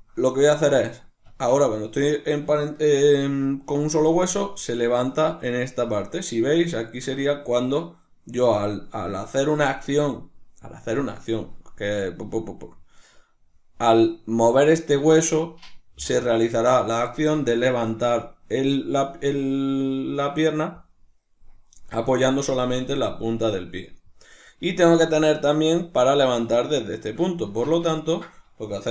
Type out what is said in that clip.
lo que voy a hacer es, ahora cuando estoy con un solo hueso, se levanta en esta parte. Si veis, aquí sería cuando yo al hacer una acción, al mover este hueso, se realizará la acción de levantar la pierna apoyando solamente la punta del pie. Y tengo que tener también para levantar desde este punto. Por lo tanto, lo que hacemos